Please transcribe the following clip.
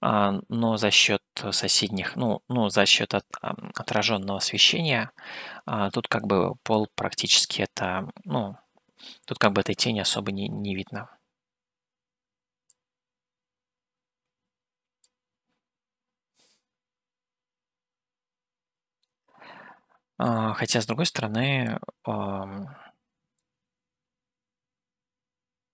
но за счет соседних, за счет отраженного освещения, тут как бы пол практически это, тут как бы этой тени особо не видно. Хотя, с другой стороны,